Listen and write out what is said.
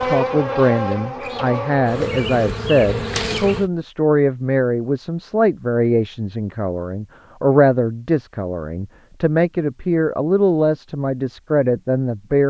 talk with Brandon, I had, as I have said, told him the story of Mary with some slight variations in coloring, or rather discoloring, to make it appear a little less to my discredit than the bare